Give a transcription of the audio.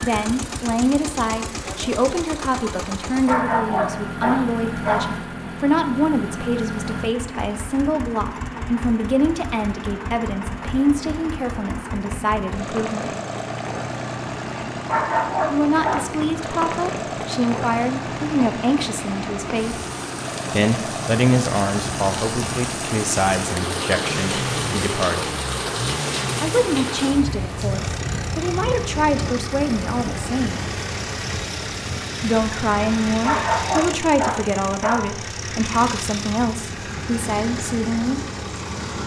Then, laying it aside, she opened her copybook and turned over the leaves with unalloyed pleasure, for not one of its pages was defaced by a single blot, and from beginning to end it gave evidence of painstaking carefulness and decided improvement. "You are not displeased, Papa?" she inquired, looking up anxiously into his face. Then, letting his arms fall hopelessly to his sides in dejection, he departed. "I wouldn't have changed it, of course, but he might have tried to persuade me all the same." "Don't cry anymore. I will try to forget all about it, and talk of something else," he said soothingly.